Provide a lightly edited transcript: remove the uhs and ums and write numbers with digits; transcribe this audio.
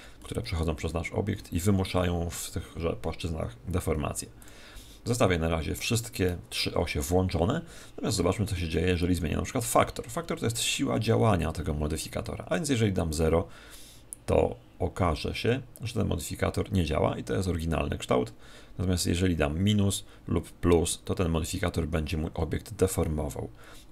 które przechodzą przez nasz obiekt i wymuszają w tychże płaszczyznach deformację. Zostawię na razie wszystkie 3 osie włączone, natomiast zobaczmy, co się dzieje, jeżeli zmienię na przykład faktor. Faktor to jest siła działania tego modyfikatora, a więc jeżeli dam 0, to okaże się, że ten modyfikator nie działa i to jest oryginalny kształt. Natomiast jeżeli dam minus lub plus, to ten modyfikator będzie mój obiekt deformował.